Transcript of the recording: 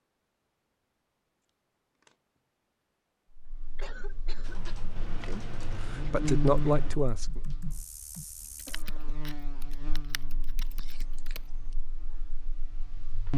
But did not like to ask me.